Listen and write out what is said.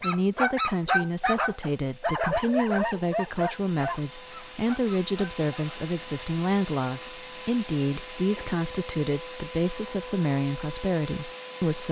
The needs of the country necessitated the continuance of agricultural methods and the rigid observance of existing land laws. Indeed, these constituted the basis of Sumerian prosperity. It was